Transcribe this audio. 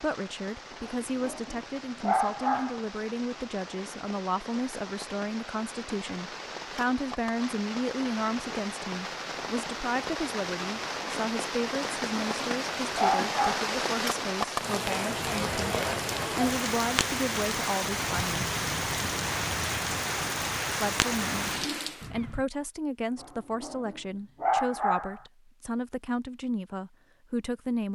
But Richard, because he was detected in consulting and deliberating with the judges on the lawfulness of restoring the Constitution, found his barons immediately in arms against him, was deprived of his liberty, saw his favorites, his ministers, his tutors, put before his face, were banished and defeated, and was obliged to give way to all these findings. Fled from Rome, and protesting against the forced election, chose Robert, son of the Count of Geneva, who took the name